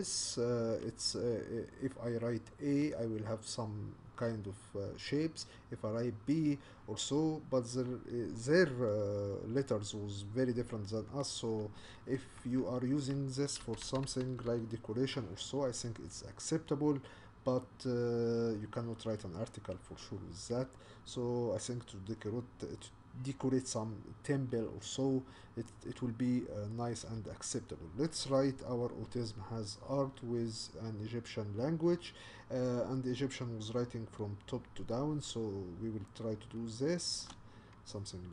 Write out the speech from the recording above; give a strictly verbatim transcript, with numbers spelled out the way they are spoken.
this uh, it's uh, if I write A, I will have some kind of uh, shapes. If I write B or so, but their, their uh, letters was very different than us. So if you are using this for something like decoration or so, I think it's acceptable, but uh, you cannot write an article for sure with that. So I think to decorate to decorate some temple or so, it, it will be uh, nice and acceptable. Let's write our autism has art with an Egyptian language, uh, and the Egyptian was writing from top to down, so we will try to do this something